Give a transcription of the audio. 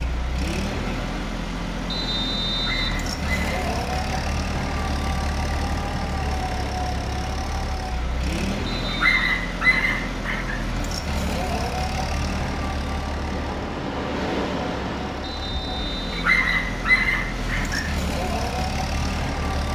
(no speech)